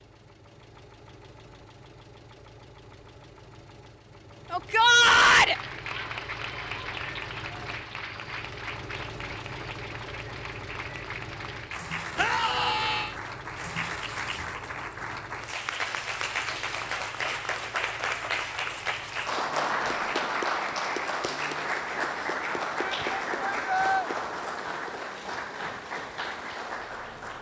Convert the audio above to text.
Oh, God!